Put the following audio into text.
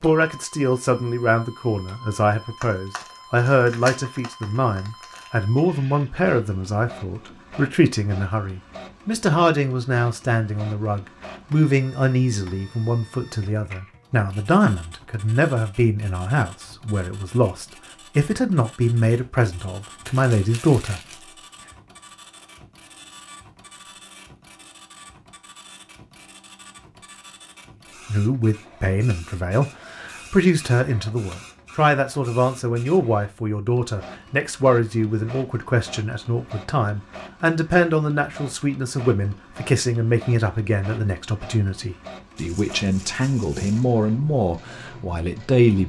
Before I could steal suddenly round the corner, as I had proposed, I heard lighter feet than mine, and more than one pair of them, as I thought, retreating in a hurry. Mr. Harding was now standing on the rug, moving uneasily from one foot to the other. Now, the diamond could never have been in our house, where it was lost, if it had not been made a present of to my lady's daughter. Who, with pain and travail, produced her into the world. Try that sort of answer when your wife or your daughter next worries you with an awkward question at an awkward time, and depend on the natural sweetness of women for kissing and making it up again at the next opportunity. Which entangled him more and more, while it daily